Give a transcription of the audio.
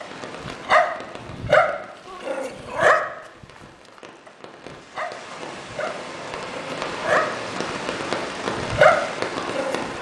(no speech)